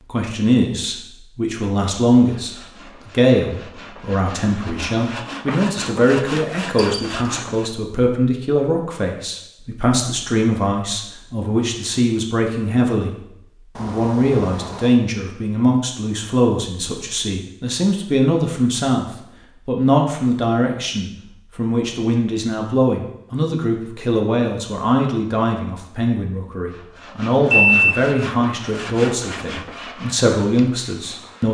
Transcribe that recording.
Question is, which will last longest, the gale or our temporary shelter? We noticed a very clear echo as we passed close to a perpendicular rock face. We passed the stream of ice over which the sea was breaking heavily, and one realised the danger of being amongst loose floes in such a sea. There seems to be another from south, but not from the direction from which the wind is now blowing. Another group of killer whales were idly diving off the penguin rookery, an old one with a very high straight dorsal fin, and several youngsters.